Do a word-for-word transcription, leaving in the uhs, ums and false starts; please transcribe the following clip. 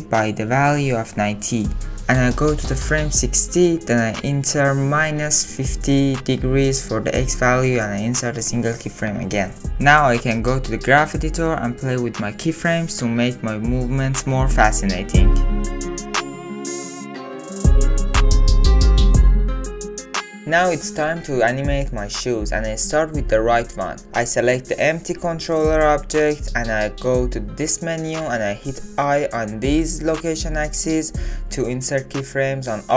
by the value of ninety, and I go to the frame sixty, then I enter minus fifty degrees for the X value and I insert a single keyframe again. Now I can go to the graph editor and play with my keyframes to make my movements more fascinating. Now it's time to animate my shoes, and I start with the right one. I select the empty controller object and I go to this menu and I hit I on these location axes to insert keyframes on